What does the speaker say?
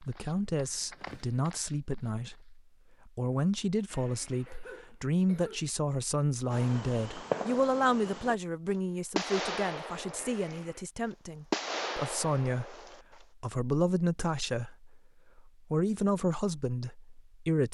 The Countess did not sleep at night, or when she did fall asleep, dreamed that she saw her sons lying dead. You will allow me the pleasure of bringing you some fruit again if I should see any that is tempting. Of Sonia, of her beloved Natasha, or even of her husband, Irrit.